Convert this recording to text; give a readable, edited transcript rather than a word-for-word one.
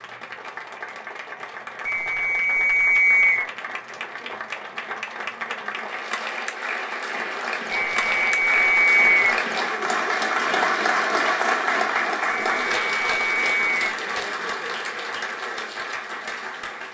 (no speech)